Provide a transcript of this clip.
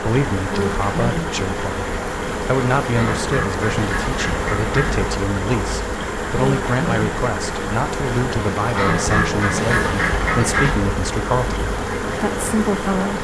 Believe me, dear Papa, Joe Clark, that would not be understood as wishing to teach you or to dictate to you in the least, but only grant my request not to allude to the Bible as sanctioning slavery when speaking with Mr. Carleton. That simple fellow